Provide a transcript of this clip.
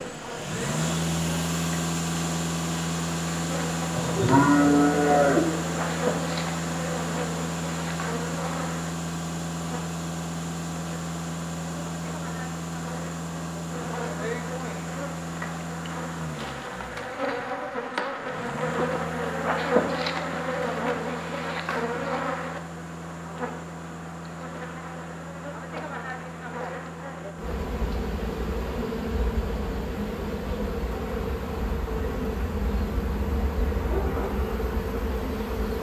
(no speech)